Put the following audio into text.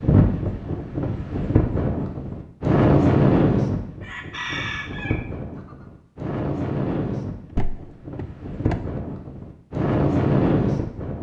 (no speech)